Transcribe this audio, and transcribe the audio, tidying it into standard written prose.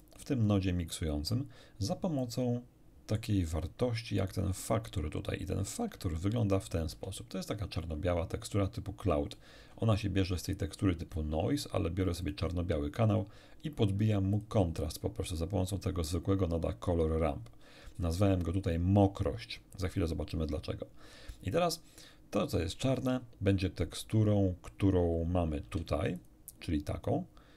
w tym nodzie miksującym za pomocą takiej wartości jak ten faktor tutaj. I ten faktor wygląda w ten sposób. To jest taka czarno-biała tekstura typu cloud. Ona się bierze z tej tekstury typu noise, ale biorę sobie czarno-biały kanał i podbijam mu kontrast po prostu za pomocą tego zwykłego noda color ramp. Nazwałem go tutaj mokrość. Za chwilę zobaczymy dlaczego. I teraz to, co jest czarne, będzie teksturą, którą mamy tutaj, czyli taką.